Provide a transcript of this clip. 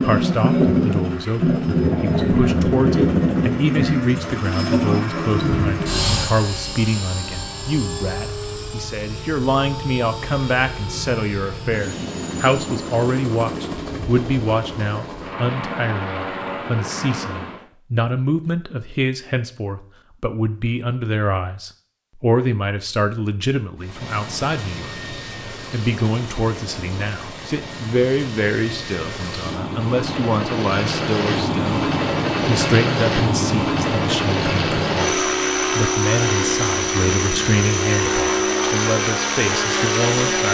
The car stopped, the door was open, he was pushed towards it, and even as he reached the ground, the door was closed behind him, and the car was speeding on again. "You rat," he said. "If you're lying to me, I'll come back and settle your affair." House was already watched, would be watched now, untiringly, unceasingly. Not a movement of his henceforth, but would be under their eyes. Or they might have started legitimately from outside New York, and be going towards the city now. "Sit very, very still, Quintana, unless you want to lie still or still." He straightened up in his seat as the machine came to a halt, but the man at his side laid a restraining hand upon him, and rubbed his face as the warmer